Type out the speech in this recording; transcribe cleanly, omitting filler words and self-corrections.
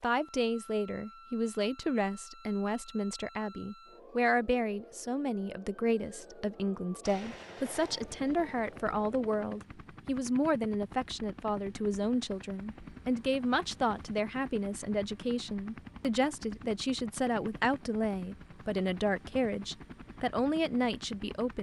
5 days later, he was laid to rest in Westminster Abbey, where are buried so many of the greatest of England's dead. With such a tender heart for all the world, he was more than an affectionate father to his own children, and gave much thought to their happiness and education. He suggested that she should set out without delay, but in a dark carriage, that only at night should be opened